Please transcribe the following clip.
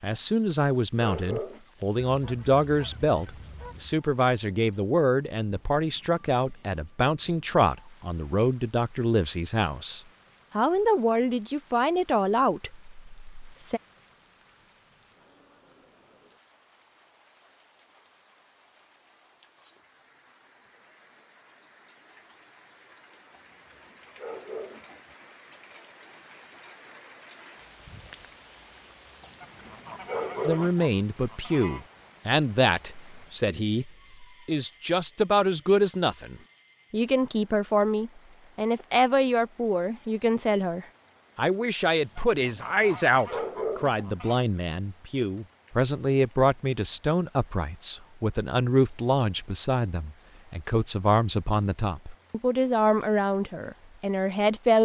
As soon as I was mounted, holding on to Dogger's belt, the supervisor gave the word and the party struck out at a bouncing trot on the road to Dr. Livesey's house. How in the world did you find it all out? There remained but Pew. "And that," said he, "is just about as good as nothing." "You can keep her for me, and if ever you are poor, you can sell her." "I wish I had put his eyes out," cried the blind man, Pew. Presently it brought me to stone uprights, with an unroofed lodge beside them, and coats of arms upon the top. He put his arm around her, and her head fell